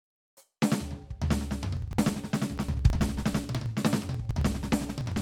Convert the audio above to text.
(no speech)